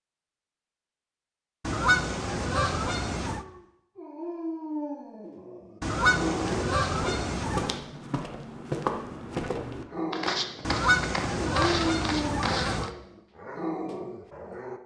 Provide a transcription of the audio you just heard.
(no speech)